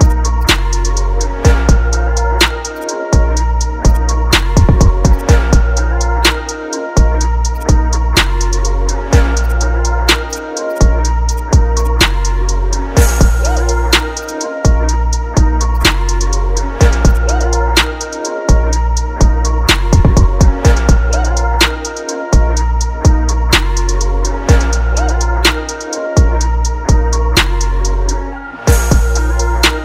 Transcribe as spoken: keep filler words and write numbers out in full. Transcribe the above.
(no speech)